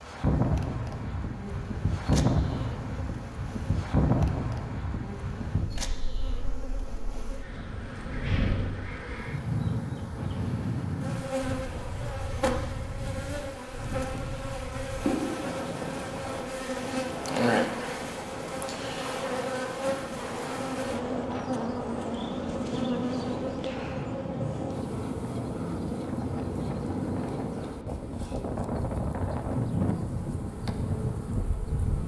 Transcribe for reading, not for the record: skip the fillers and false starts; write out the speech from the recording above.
(no speech)